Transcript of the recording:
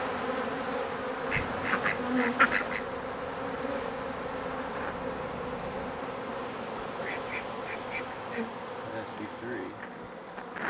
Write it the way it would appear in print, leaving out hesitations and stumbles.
SD3.